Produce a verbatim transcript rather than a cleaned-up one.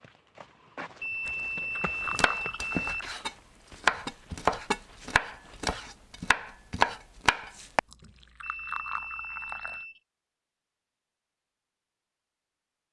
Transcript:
(no speech)